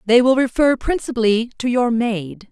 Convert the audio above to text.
They will refer principally to your maid.